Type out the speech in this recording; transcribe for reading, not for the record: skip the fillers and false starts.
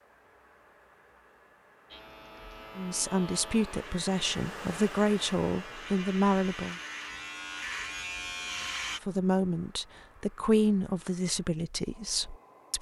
Undisputed possession of the Great Hall in the Marylebone. For the moment, the Queen of the Disabilities.